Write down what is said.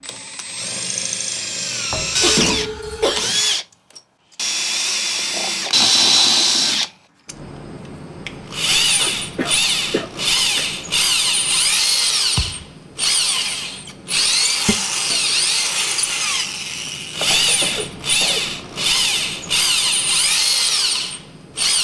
(no speech)